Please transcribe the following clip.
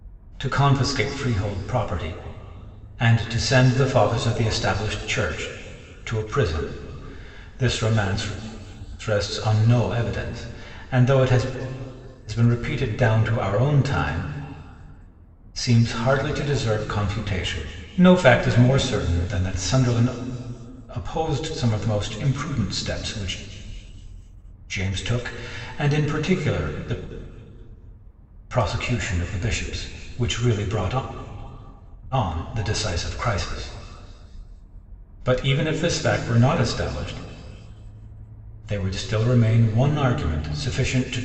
to confiscate freehold property, and to send the fathers of the established church to a prison. This romance rests on no evidence, and though it has been repeated down to our own time, seems hardly to deserve confutation. No fact is more certain than that Sunderland opposed some of the most imprudent steps which James took, and in particular the prosecution of the bishops, which really brought on the decisive crisis. But even if this fact were not established, there would still remain one argument sufficient to